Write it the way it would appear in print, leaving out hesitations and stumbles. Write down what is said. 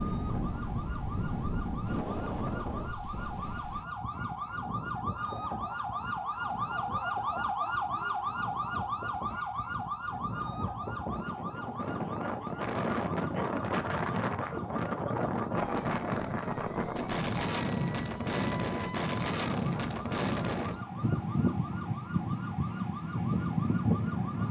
(no speech)